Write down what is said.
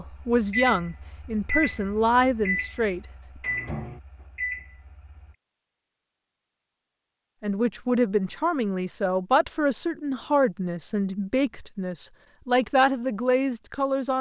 was young, in person lithe and straight, and which would have been charmingly so but for a certain hardness and bakedness like that of the glazed colours on